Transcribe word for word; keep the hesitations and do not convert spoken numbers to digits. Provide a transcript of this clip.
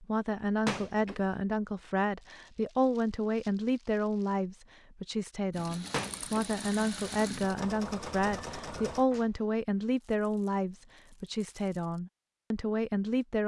Mother and Uncle Edgar and Uncle Fred, they all went away and lived their own lives, but she stayed on. Mother and Uncle Edgar and Uncle Fred, they all went away and lived their own lives, but she stayed on. Went away and lived their